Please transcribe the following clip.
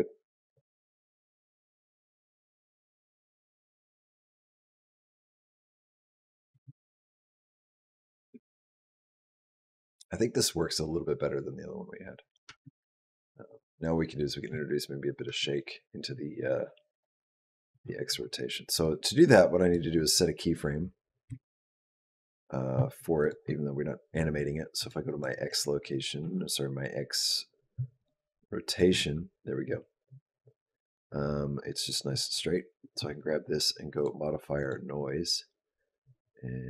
I think this works a little bit better than the other one we had. Now what we can do is we can introduce maybe a bit of shake into the X rotation. So to do that, what I need to do is set a keyframe for it, even though we're not animating it. So if I go to my X location, sorry, my X rotation, there we go. It's just nice and straight. So I can grab this and go modifier noise. And